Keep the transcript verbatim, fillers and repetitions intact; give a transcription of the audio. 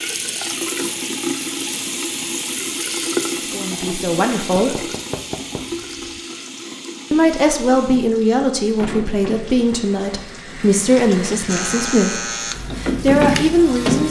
Wouldn't be so wonderful. It might as well be in reality what we played at Being tonight, Mister and Missus Nelson Smith. There are even reasons